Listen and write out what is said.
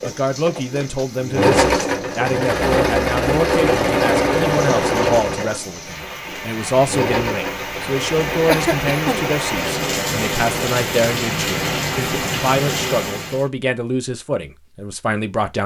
But Guard Loki then told them to visit, adding that Thor had now no occasion to ask anyone else in the hall to wrestle with him, and it was also getting late, so they showed Thor and his companions to their seats, and they passed the night there in good cheer. With a violent struggle, Thor began to lose his footing, and was finally brought down